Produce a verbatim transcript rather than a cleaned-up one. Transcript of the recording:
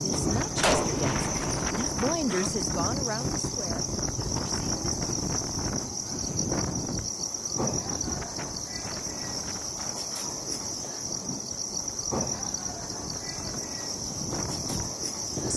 It's not just the desk. That blinders has gone around the square.